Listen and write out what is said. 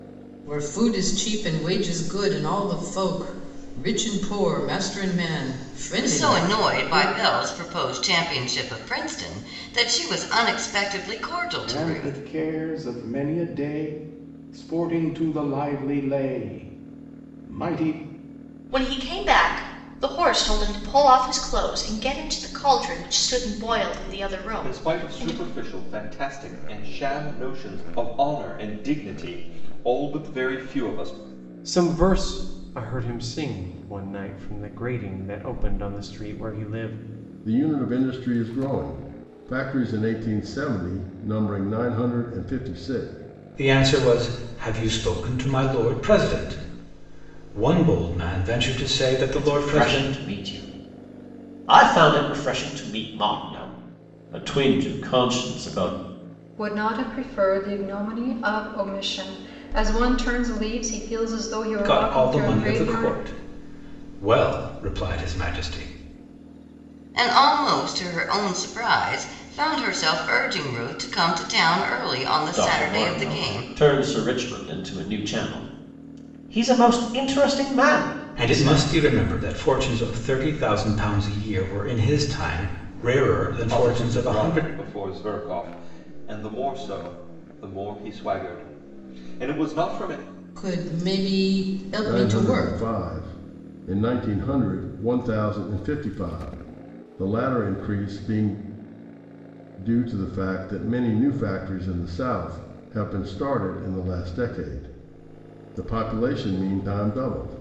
where food is cheap and wages good, and all the folk, rich and poor, master and man, friendly. So annoyed by Belle's proposed championship of Princeton that she was unexpectedly cordial to Ruth. And the cares of many a day, sporting to the lively lay, mighty. When he came back, the horse told him to pull off his clothes and get into the cauldron which stood and boiled in the other room. In spite of superficial, fantastic, and sham notions of honor and dignity, all but very few of us. Some verse I heard him sing one night from the grating that opened on the street where he lived. The unit of industry is growing. Factories in 1870 numbering 956. The answer was, "Have you spoken to my Lord President?" One bold man ventured to say that the Lord President... Refreshing to meet you. I found it refreshing to meet Martineau. A twinge of conscience about... Would not have preferred the ignominy of omission. As one turns the leaves, he feels as though he were got all the money of the court. Well, replied His Majesty. And almost to her own surprise, found herself urging Ruth to come to town early on the Saturday of the game. Turned Sir Richmond into a new channel. He's a most interesting man. And it must be remembered that fortunes of £30,000 a year were in his time rarer than fortunes of 100 before Zverkov, and the more so, the more he swaggered. And it was not from it. Could maybe help me to work. In 1900, 1,055. The latter increase being due to the fact that many new factories in the South have been started in the last decade. The population meantime doubled.